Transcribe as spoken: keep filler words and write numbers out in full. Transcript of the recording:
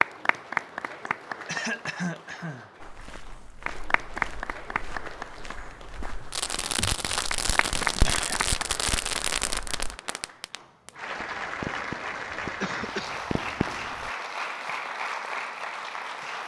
(no speech)